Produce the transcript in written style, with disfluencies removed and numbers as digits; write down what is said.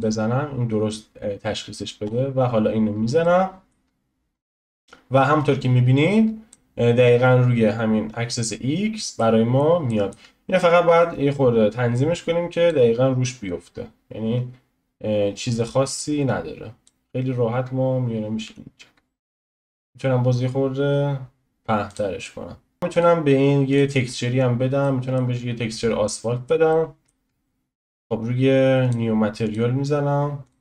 بزنم این درست تشخیصش بده و حالا اینو میزنم و همونطور که میبینید دقیقا روی همین اکسس X برای ما میاد. اینو فقط باید یه خورده تنظیمش کنیم که دقیقا روش بیفته، یعنی چیز خاصی نداره، خیلی راحت ما میارمش اینجا. میتونم باز یه خورده پهن‌ترش کنم. میتونم به این یه تکسچری هم بدم، میتونم بهش یه تکسچر آسفالت بدم. خب روی نیو متریال میزنم